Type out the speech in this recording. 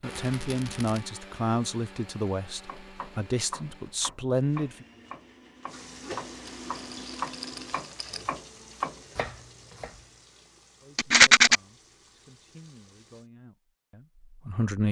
At 10 PM tonight, as the clouds lifted to the west, a distant but splendid continually going out. 180